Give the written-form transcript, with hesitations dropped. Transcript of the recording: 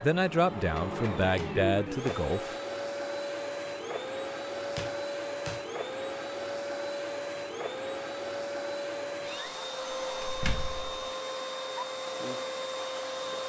Then I dropped down from Baghdad to the Gulf.